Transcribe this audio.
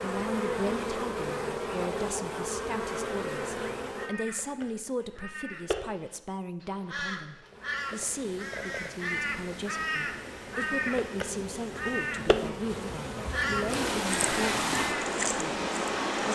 Around the great tiger were a dozen of his stoutest warriors, and they suddenly saw the perfidious pirates bearing down upon them. You see, he continued apologetically, it would make me seem so old to be a real friend. You only give me